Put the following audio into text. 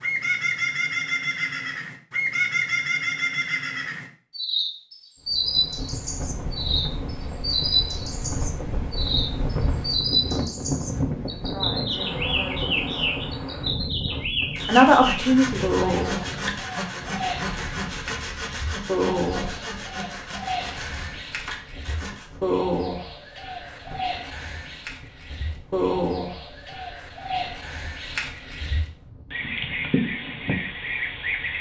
Another opportunity to